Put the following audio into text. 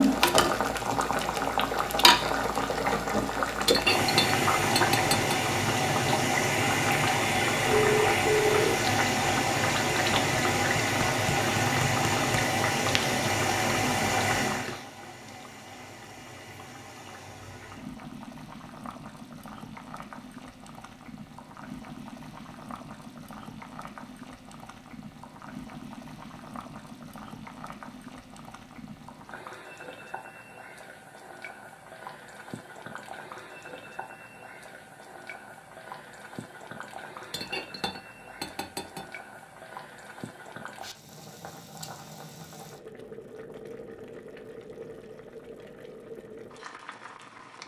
(no speech)